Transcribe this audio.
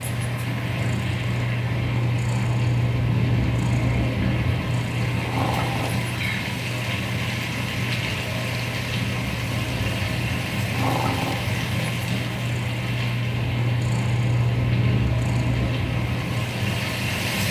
(no speech)